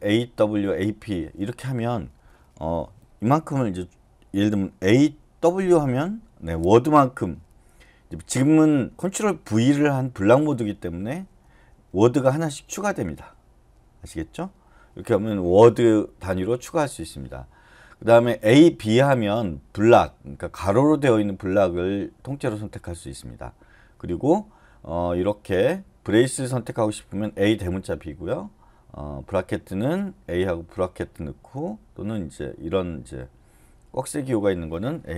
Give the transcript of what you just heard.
AWAP 이렇게 하면 이만큼을 이제 예를 들면 AW 하면 네, 워드만큼, 지금은 컨트롤 V를 한 블락 모드이기 때문에 워드가 하나씩 추가됩니다. 아시겠죠? 이렇게 하면 워드 단위로 추가할 수 있습니다. 그 다음에 AB 하면 블락, 그러니까 가로로 되어 있는 블락을 통째로 선택할 수 있습니다. 그리고 이렇게 브레이스를 선택하고 싶으면 A 대문자 B고요. 브라켓은 A하고 브라켓 넣고, 또는 이제 이런 이제 꺽쇠 기호가 있는 거는 A